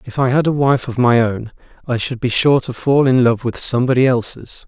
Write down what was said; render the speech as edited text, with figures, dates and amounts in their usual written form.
If I had a wife of my own, I should be sure to fall in love with somebody else's.